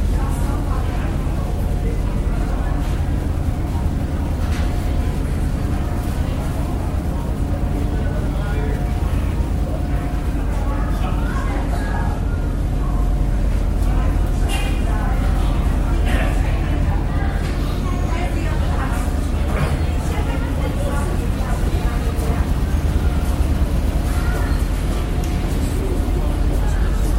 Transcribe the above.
(no speech)